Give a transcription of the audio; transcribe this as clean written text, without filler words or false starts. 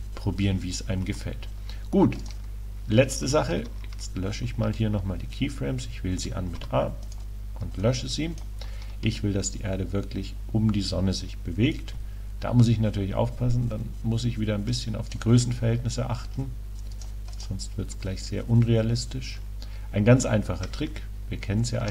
probieren, wie es einem gefällt. Gut, letzte Sache. Jetzt lösche ich mal hier nochmal die Keyframes. Ich wähle sie an mit A und lösche sie. Ich will, dass die Erde wirklich um die Sonne sich bewegt. Da muss ich natürlich aufpassen, dann muss ich wieder ein bisschen auf die Größenverhältnisse achten. Sonst wird es gleich sehr unrealistisch. Ein ganz einfacher Trick, wir kennen es ja